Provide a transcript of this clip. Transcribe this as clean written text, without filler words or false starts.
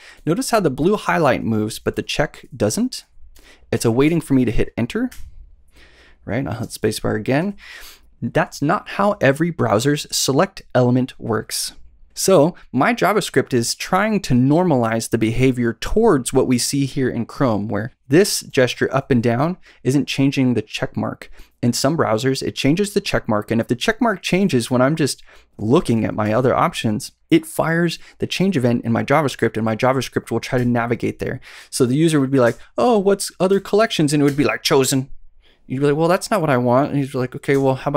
Notice how the blue highlight moves, but the check doesn't. It's waiting for me to hit enter, right? I'll hit spacebar again. That's not how every browser's select element works. So my JavaScript is trying to normalize the behavior towards what we see here in Chrome, where this gesture up and down isn't changing the check mark. In some browsers, it changes the check mark, and if the check mark changes when I'm just looking at my other options, it fires the change event in my JavaScript, and my JavaScript will try to navigate there. So the user would be like, oh, what's other collections? And it would be like chosen. You'd be like, well, that's not what I want. And he's like, okay, well, how about